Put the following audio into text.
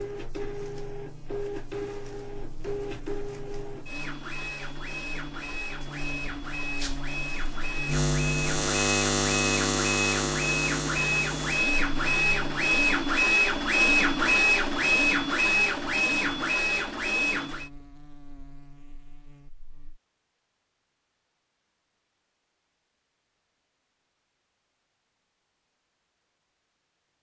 (no speech)